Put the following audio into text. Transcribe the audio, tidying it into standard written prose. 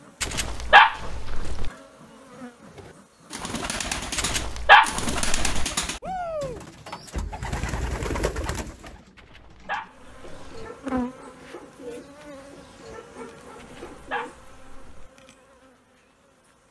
(no speech)